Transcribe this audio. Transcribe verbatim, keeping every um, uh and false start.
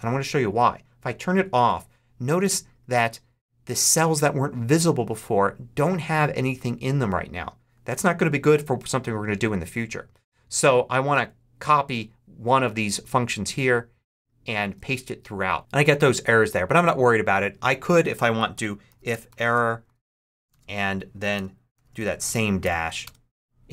And I'm going to show you why. If I turn it off, notice that the cells that weren't visible before don't have anything in them right now. That's not going to be good for something we're going to do in the future. So I want to copy one of these functions here and paste it throughout. And I get those errors there, but I'm not worried about it. I could, if I want to, if error and then do that same dash